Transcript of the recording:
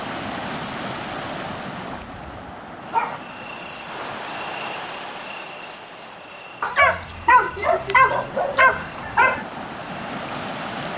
(no speech)